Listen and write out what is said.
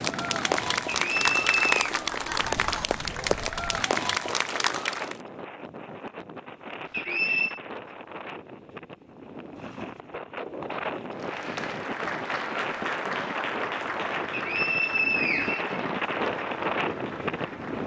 (no speech)